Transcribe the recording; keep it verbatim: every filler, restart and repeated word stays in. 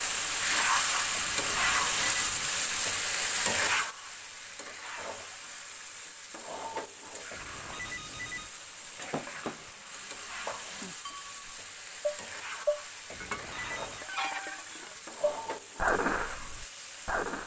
(no speech)